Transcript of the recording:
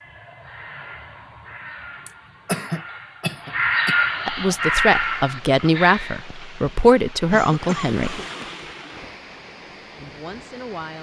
That was the threat of Gedney Raffer, reported to her Uncle Henry. Once in a while,